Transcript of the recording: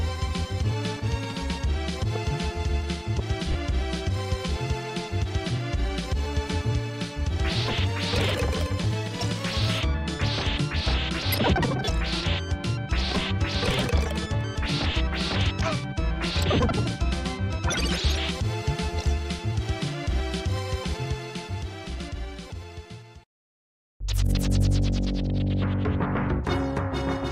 (no speech)